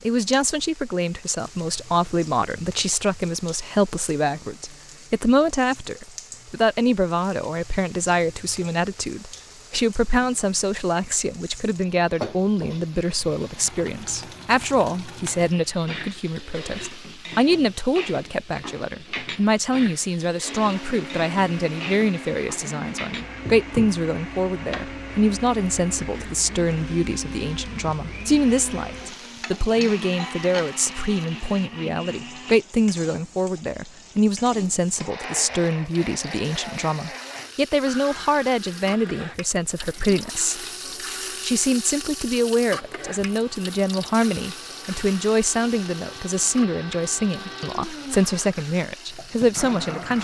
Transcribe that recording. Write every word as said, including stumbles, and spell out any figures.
It was just when she proclaimed herself most awfully modern that she struck him as most helplessly backwards. Yet the moment after, without any bravado or apparent desire to assume an attitude, she would propound some social axiom which could have been gathered only in the bitter soil of experience. After all, he said in a tone of good-humoured protest, I needn't have told you I'd kept back your letter, and my telling you seems rather strong proof that I hadn't any very nefarious designs on you. Great things were going forward there, and he was not insensible to the stern beauties of the ancient drama. Seen in this light, the play regained Federo its supreme and poignant reality. Great things were going forward there, and he was not insensible to the stern beauties of the ancient drama. Yet there was no hard edge of vanity in her sense of her prettiness. She seemed simply to be aware of it as a note in the general harmony, and to enjoy sounding the note as a singer enjoys singing, since her second marriage. She lived so much in the country